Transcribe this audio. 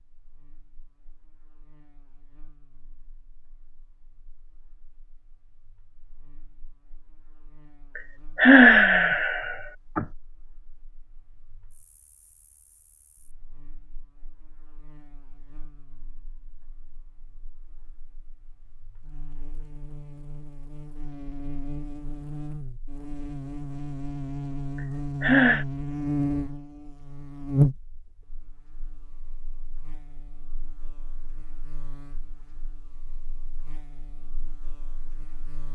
(no speech)